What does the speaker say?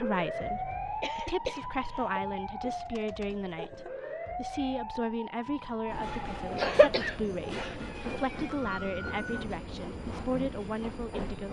horizon. The tips of Crespo Island had disappeared during the night. The sea, absorbing every color of the prism except its blue rays, reflected the latter in every direction and sported a wonderful indigo